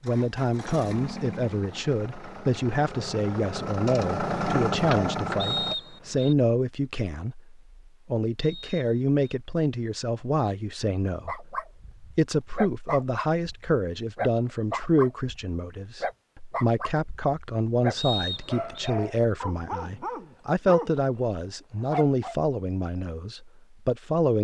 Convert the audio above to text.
When the time comes, if ever it should, that you have to say yes or no to a challenge to fight, say no if you can. Only take care you make it plain to yourself why you say no. It's a proof of the highest courage if done from true Christian motives. My cap cocked on one side to keep the chilly air from my eye, I felt that I was not only following my nose, but following